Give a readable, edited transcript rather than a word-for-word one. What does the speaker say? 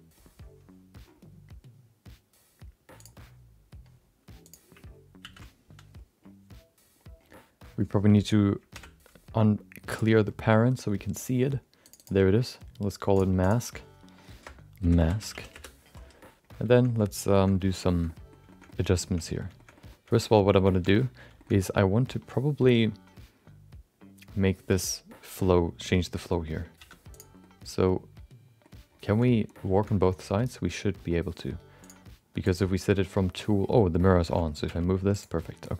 We probably need to unclear the parent so we can see it. There it is. Let's call it mask. Mask. And then let's do some adjustments here. First of all, what I want to do is I want to probably make this flow, change the flow here. So can we work on both sides? We should be able to. Because if we set it from tool, oh, the mirror is on. So if I move this, perfect. Okay.